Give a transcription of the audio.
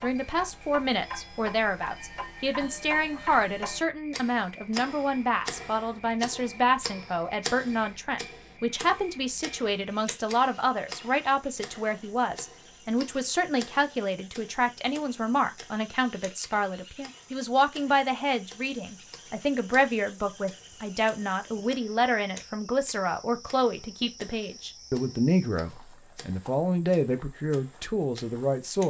During the past 4 minutes, or thereabouts, he had been staring hard at a certain amount of No. 1 Bass bottled by Messrs. Bass & Co. at Burton-on-Trent, which happened to be situated amongst a lot of others right opposite to where he was, and which was certainly calculated to attract anyone's remark on account of its scarlet appearance. He was walking by the hedge reading, I think, a breviary book with, I doubt not, a witty letter in it from Glycera or Chloe to keep the page. With the negro, and the following day they procured tools of the right sort.